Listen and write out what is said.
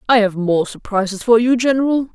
I have more surprises for you, General.